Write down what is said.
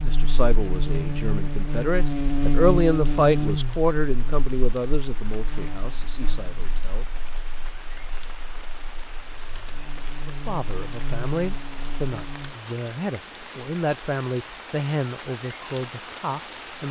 Mr. Seibel was a German Confederate, and early in the fight was quartered in company with others at the Moultrie House, a seaside hotel. The father of a family, the head of in that family, the hen overcrowed the cock, and